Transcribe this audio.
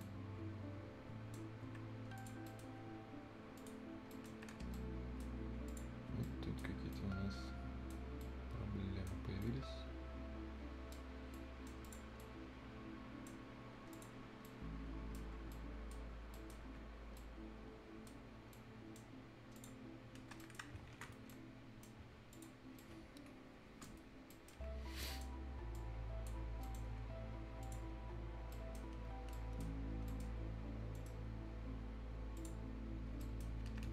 Вот тут какие-то у нас проблемы появились.